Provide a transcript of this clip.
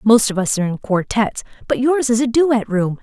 Most of us are in quartets, but yours is a duet room.